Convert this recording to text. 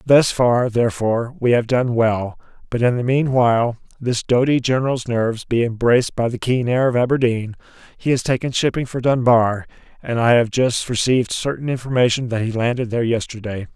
Thus far, therefore, we have done well, but in the meanwhile, this doughty general's nerves being braced by the keen air of Aberdeen, he has taken shipping for Dunbar, and I have just received certain information that he landed there yesterday.